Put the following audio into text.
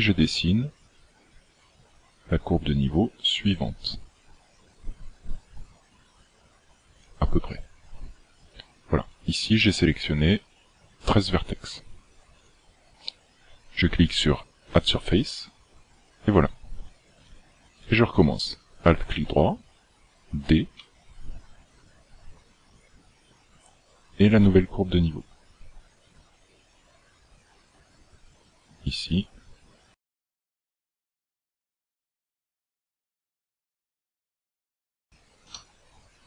Je dessine la courbe de niveau suivante. À peu près. Voilà. Ici, j'ai sélectionné 13 vertex. Je clique sur Add Surface. Et voilà. Et je recommence. Alt, clic droit. D. Et la nouvelle courbe de niveau. Ici.